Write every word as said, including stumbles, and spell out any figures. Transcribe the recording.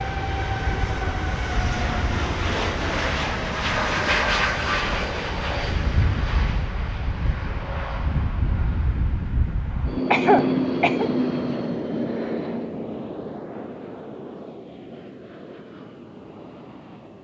(no speech)